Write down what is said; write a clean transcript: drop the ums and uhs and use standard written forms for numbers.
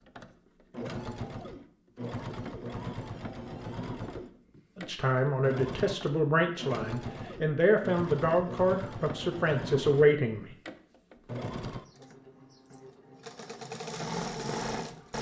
Time on a detestable branch line, and there found the dog cart of Sir Francis awaiting me.